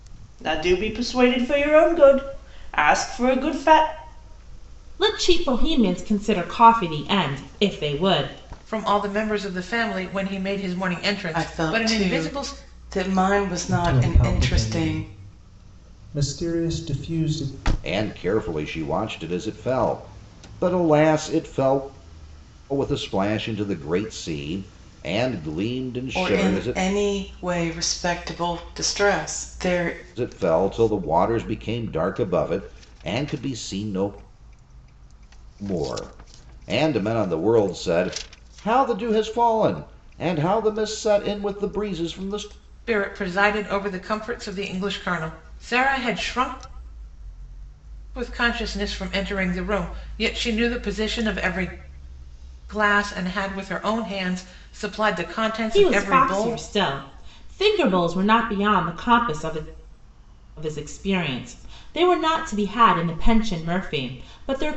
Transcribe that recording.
Now do be persuaded for your own good. Ask for a good fat. Let cheap Bohemians consider coffee the end, if they would. From all the members of the family when he made his morning entrance. I felt but an invisible that mine was not an interesting, mysterious, diffused. And carefully she watched it as it fell. But alas, it fell with a splash into the great sea, and gleamed and shimmered as it... Or in any way respectable distress. There... As it fell till the waters became dark above it, and could be seen no more. And the men on the world said, how the dew has fallen, and how the mist set in with the breezes from the... Spirit presided over the comforts of the English colonel. Sarah had shrunk with consciousness from entering the room, yet she knew the position of every glass, and had with her own hands supplied the contents of every bowl. He was foxier still. Finger bowls were not beyond the compass of his experience. They were not to be had in the Pension Murphy, but their